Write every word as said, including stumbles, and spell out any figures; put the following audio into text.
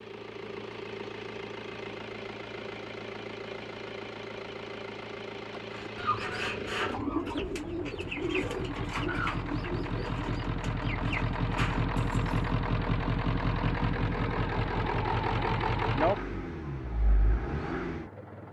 Nope.